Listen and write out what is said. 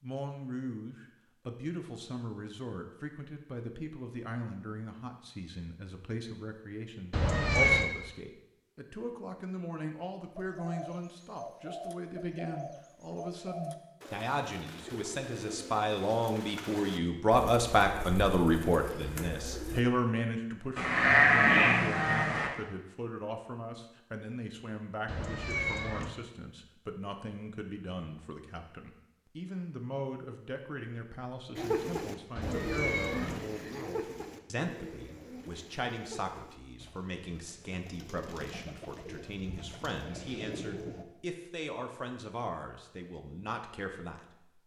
Montrouge, a beautiful summer resort frequented by the people of the island during the hot season as a place of recreation, also escape. At 2 o'clock in the morning, all the queer goings-on stopped just the way they began. All of a sudden, Diogenes, who was sent as a spy long before you, brought us back another report than this. Taylor managed to push the path that had floated off from us, and then they swam back to the ship for more assistance, but nothing could be done for the captain. Even the mode of decorating their palaces and temples finds a parallel in the old world. Xanthippe was chiding Socrates for making scanty preparation for entertaining his friends. He answered, "If they are friends of ours, they will not care for that."